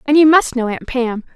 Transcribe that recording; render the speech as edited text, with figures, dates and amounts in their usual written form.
And you must know Aunt Pam.